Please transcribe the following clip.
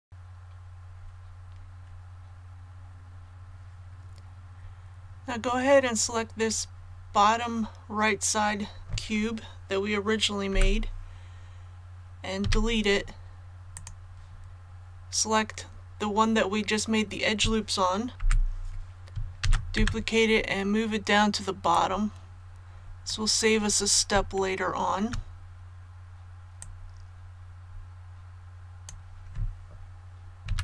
Now go ahead and select this bottom right side cube that we originally made and delete it. Select the one that we just made the edge loops on, duplicate it and move it down to the bottom. This will save us a step later on.